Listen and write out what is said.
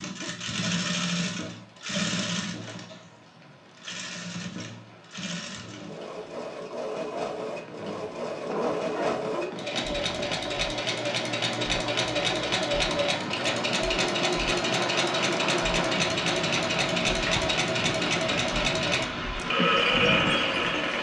(no speech)